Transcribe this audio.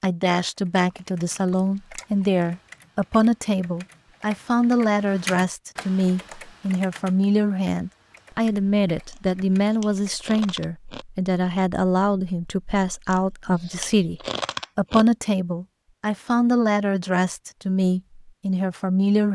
I dashed back into the salon, and there, upon a table, I found a letter addressed to me in her familiar hand. I admitted that the man was a stranger, and that I had allowed him to pass out of the city. Upon a table, I found a letter addressed to me in her familiar